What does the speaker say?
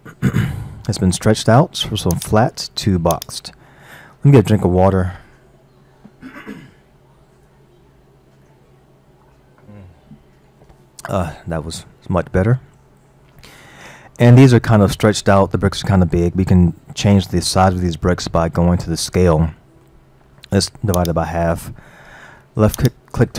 has been stretched out from flat to boxed. Let me get a drink of water. That was much better. And these are kind of stretched out. The bricks are kind of big. We can change the size of these bricks by going to the scale. Let's divide it by half. Left click